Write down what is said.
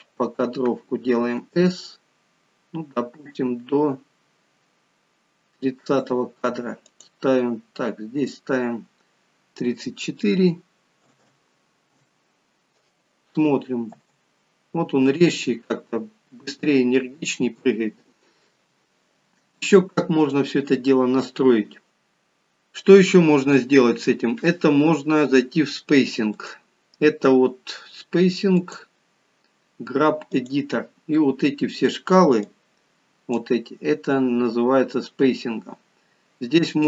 по кадровку делаем S. Ну, допустим, до 30 кадра. Ставим так, здесь ставим 34. Смотрим. Вот он резче, как-то быстрее, энергичнее прыгает. Еще как можно все это дело настроить. Что еще можно сделать с этим? Это можно зайти в спейсинг. Это вот спейсинг, Grab Editor. И вот эти все шкалы, вот эти, это называется спейсингом. Здесь